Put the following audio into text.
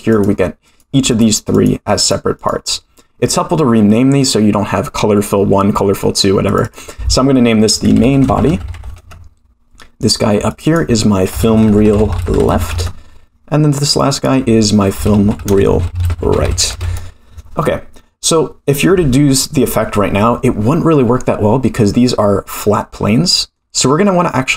here we get each of these 3 as separate parts. It's helpful to rename these so you don't have color fill 1, color fill 2, whatever. So I'm going to name this the main body. This guy up here is my film reel left. And then this last guy is my film reel right. Okay, so if you were to do the effect right now, it wouldn't really work that well because these are flat planes. So we're going to want to actually